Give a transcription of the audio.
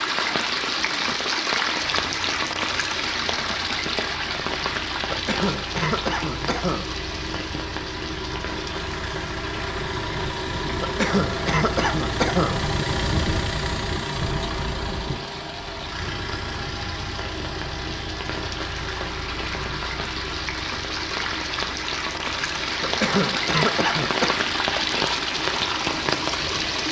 (no speech)